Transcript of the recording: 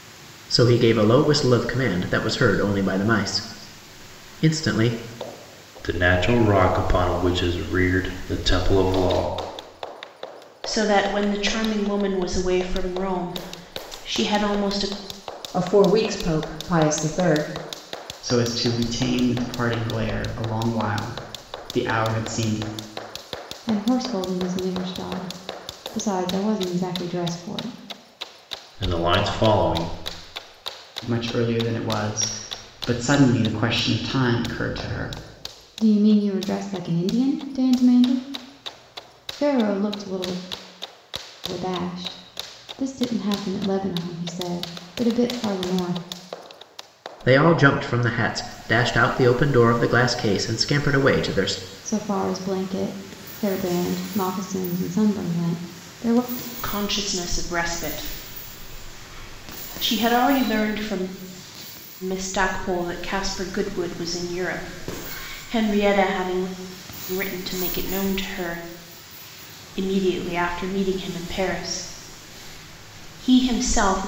So he gave a low whistle of command that was heard only by the mice. Instantly, the natural rock upon which is reared the Temple of Law. So that when the charming woman was away from Rome, she had almost a 4 weeks Pope, Pius III. So as to retain the parting glare a long while, the hour had seemed. And horse-holding was the nigger style. Besides, I wasn't exactly dressed for it. And the lines following. Much earlier than it was, but suddenly the question of time occurred to her. Do you mean you were dressed like an Indian? Dan demanded. Pharaoh looked a little abashed. This didn't happen at Lebanon, he said, but a bit farther north. They all jumped from the hats, dashed out the open door of the glass case, and scampered away to their... So far as blanket, hairband, moccasins, and sunburn went, there was consciousness of respite. She had already learned from Miss Stackpole that Caspar Goodwood was in Europe, Henrietta having written to make it known to her immediately after meeting him in Paris. He himself